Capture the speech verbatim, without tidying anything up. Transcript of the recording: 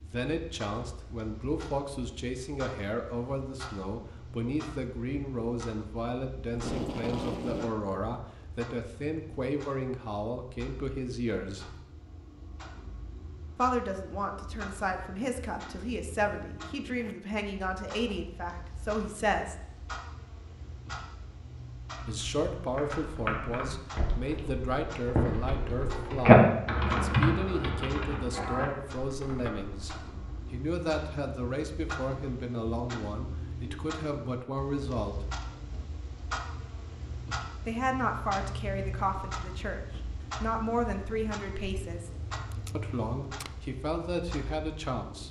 Then it chanced, when Blue Fox was chasing a hare over the snow, beneath the green rose and violet dancing flames of the aurora, that a thin, quavering howl came to his ears. Father doesn't want to turn aside from his cup till he is seventy. He dreams of hanging on to eighty, in fact, so he says. His short, powerful forepaws made the dry turf and light turf fly, and speedily he came to the store of frozen lemmings. He knew that had the race before him been a long one, it could have but one result. They had not far to carry the coffin to the church, not more than three hundred paces. But long, he felt that he had a chance.